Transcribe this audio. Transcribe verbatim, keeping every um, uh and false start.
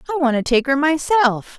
I want to take her myself.